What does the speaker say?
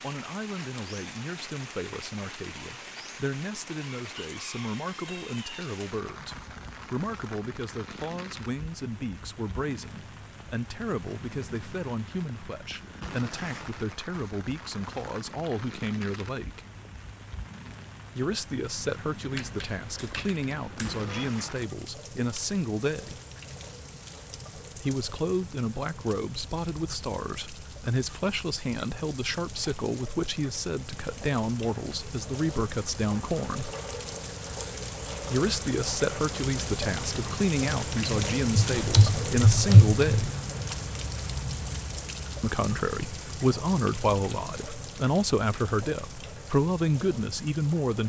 On an island in a lake near Stymphalus in Arcadia, there nested in those days some remarkable and terrible birds. Remarkable because their claws, wings, and beaks were brazen, and terrible because they fed on human flesh and attacked with their terrible beaks and claws all who came near the lake. Eurystheus set Hercules the task of cleaning out these Augean stables in a single day. He was clothed in a black robe spotted with stars, and his fleshless hand held the sharp sickle with which he is said to cut down mortals as the reaper cuts down corn. Eurystheus set Hercules the task of cleaning out these Augean stables in a single day. On the contrary, was honored while alive, and also after her death, for loving goodness even more than